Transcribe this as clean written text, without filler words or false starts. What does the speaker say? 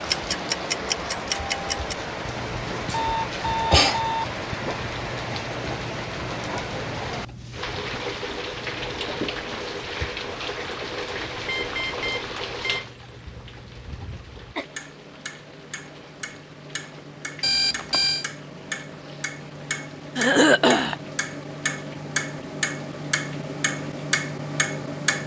(no speech)